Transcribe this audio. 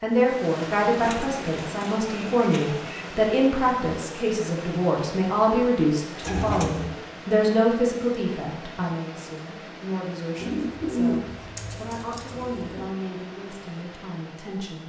and therefore, guided by precedents, I must inform you that in practice, cases of divorce may all be reduced to the following. There's no physical defect, I may assume, nor desertion, so, but I ought to warn you that I may be wasting your time and attention.